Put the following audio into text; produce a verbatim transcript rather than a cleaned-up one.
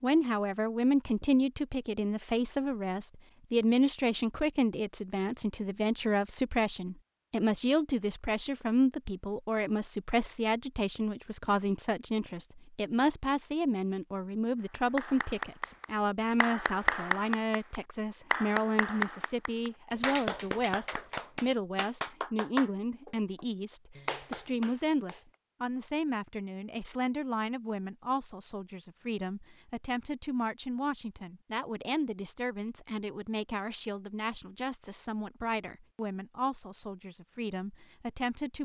When, however, women continued to picket in the face of arrest, the administration quickened its advance into the venture of suppression. It must yield to this pressure from the people, or it must suppress the agitation which was causing such interest. It must pass the amendment or remove the troublesome pickets. Alabama, South Carolina, Texas, Maryland, Mississippi, as well as the West, Middle West, New England, and the East, the stream was endless. On the same afternoon, a slender line of women, also soldiers of freedom, attempted to march in Washington. That would end the disturbance, and it would make our shield of national justice somewhat brighter. Women, also soldiers of freedom, attempted to